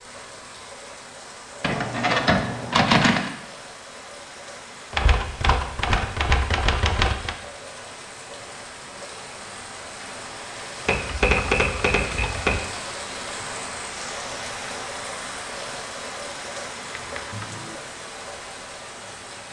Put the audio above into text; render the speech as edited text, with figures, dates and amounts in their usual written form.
(no speech)